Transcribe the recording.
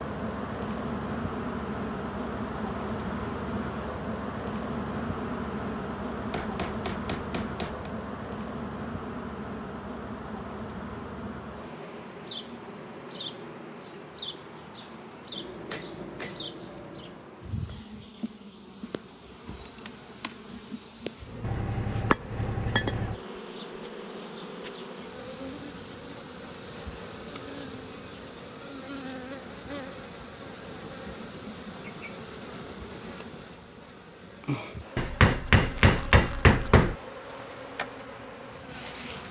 (no speech)